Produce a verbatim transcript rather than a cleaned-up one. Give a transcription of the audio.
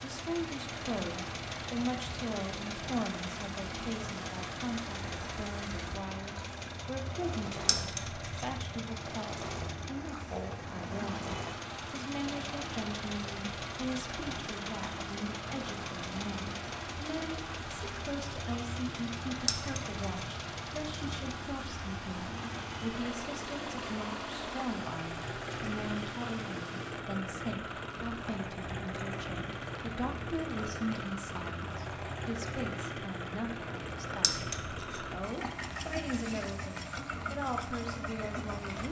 The stranger's clothes, though much soiled and torn in several places by contact with stones or briars, were of good material, fashionable cut, and not old unworn. His manners were gentlemanly, and his speech was that of an educated man. "Ma'am, sit close to Elsie and keep a careful watch lest she should drop something on you." With the assistance of no strong arm the man taught her reading, then sank, half fainting, into a chair. The doctor listened in silence. His face held nothing of his thought. "Oh, reading's another thing, but I'll persevere as long as you